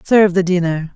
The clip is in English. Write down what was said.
Serve the dinner.